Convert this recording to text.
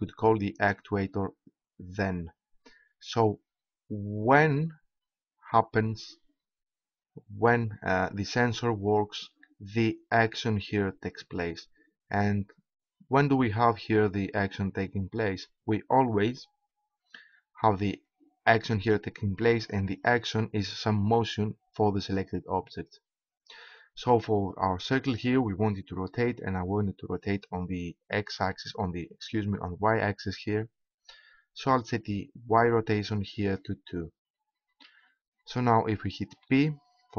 could call the actuator then. So when the sensor works, the action here takes place. And when do we have here the action taking place? We always have the action here taking place, and the action is some motion for the selected object. So for our circle here, we want it to rotate, and I want it to rotate on the x-axis, on the y-axis here. So I'll set the y rotation here to 2. So now if we hit P